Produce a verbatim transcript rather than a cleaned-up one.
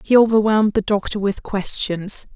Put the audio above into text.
He overwhelmed the doctor with questions.